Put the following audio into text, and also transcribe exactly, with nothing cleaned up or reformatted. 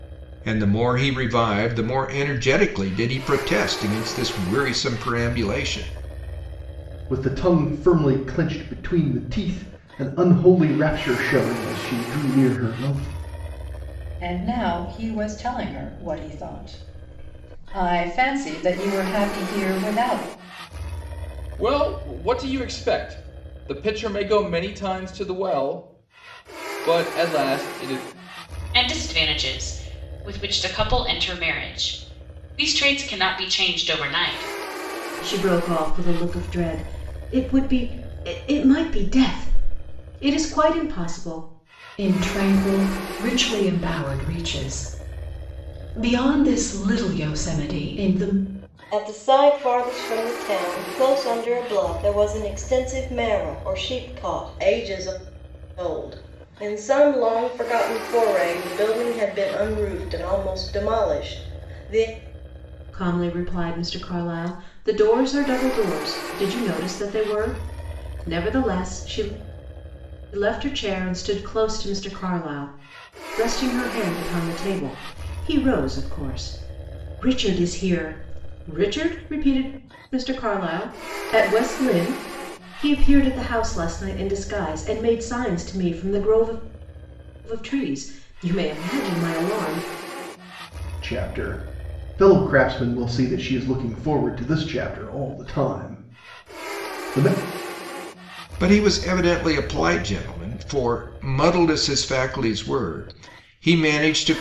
And the more he revived, the more energetically did he protest against this wearisome perambulation. With the tongue firmly clenched between the teeth, an unholy rapture showing as she drew near her mouth. And now he was telling her what he thought. I fancied that you were happy here without him. Well, what do you expect? The pitcher may go many times to the well, but at last it is... And disadvantages, with which the couple enter marriage. These traits cannot be changed overnight. She broke off with a look of dread. It would be... It, it might be death. It is quite impossible. In tranquil, richly embowered reaches. Beyond this little Yosemite, in the... At the side farthest from the town, close under a bluff, there was an extensive marrow, or sheepcote, ages old. In some long-forgotten foray, the building had been unroofed and almost demolished. The... Calmly replied Mister Carlyle, the doors are double doors. Did you notice that they were? Nevertheless, she left her chair and stood close to Mister Carlyle, resting her hand upon the table. He rose, of course. Richard is here. Richard? Repeated Mister Carlyle. At West Lynne? He appeared at the house last night in disguise and made signs to me from the grove of, of trees. You may imagine my alarm. Chapter. Fellow craftsmen will see that she is looking forward to this chapter all the time. The but he was evidently a polite gentleman, for, muddled as his faculties were, he managed to